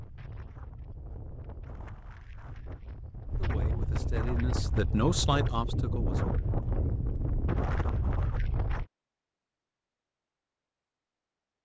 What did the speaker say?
The way with a steadiness that no slight obstacle was over.